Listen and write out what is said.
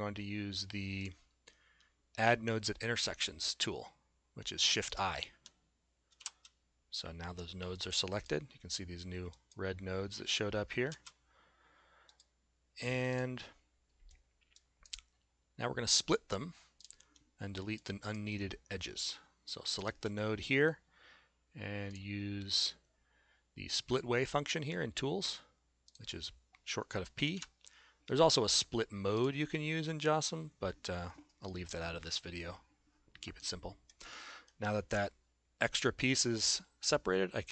going to use the Add Nodes at Intersections tool, which is Shift-I. So now those nodes are selected. You can see these new red nodes that showed up here. And now we're going to split them and delete the unneeded edges. So select the node here and use the split way function here in Tools, which is shortcut of P. There's also a split mode you can use in JOSM, but I'll leave that out of this video. Keep it simple. Now that that extra piece is separated, I